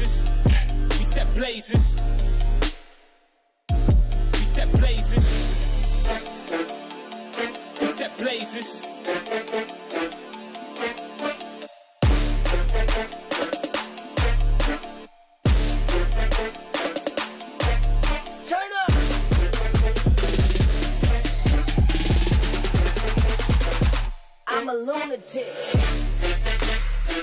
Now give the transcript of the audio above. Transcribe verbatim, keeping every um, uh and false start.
We set blazes. We set blazes. We set blazes. Turn up. I'm a lunatic.